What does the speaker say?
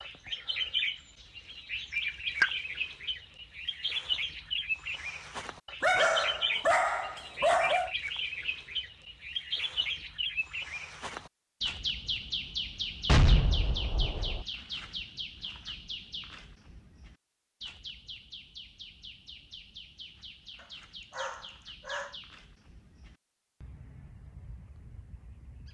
(no speech)